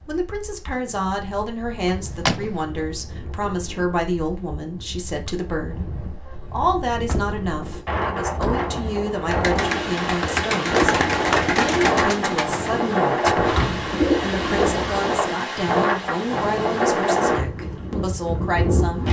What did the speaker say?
when the princess parizade held in her hands the three wonders promised her by the old woman, she said to the bird: "All that is not enough. It was owing to you that my brothers became like stones. Then it came to a sudden halt, and the prince at once got down and flung the bridle on his horse's neck." "Imbecile!" cried some.